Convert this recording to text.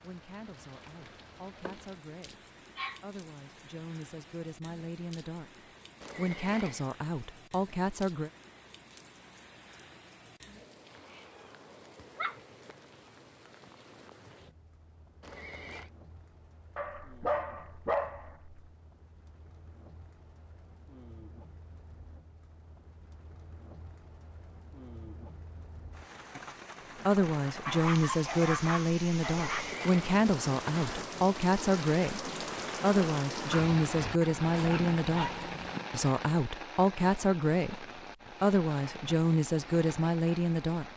When candles are out, all cats are gray. Otherwise, Joan is as good as my lady in the dark. When candles are out, all cats are gray. Otherwise, Joan is as good as my lady in the dark. When candles are out, all cats are gray. Otherwise, Joan is as good as my lady in the dark. Are out, all cats are gray. Otherwise, Joan is as good as my lady in the dark.